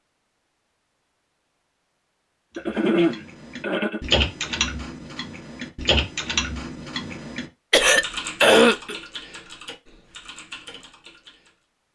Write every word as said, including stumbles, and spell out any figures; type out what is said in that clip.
(no speech)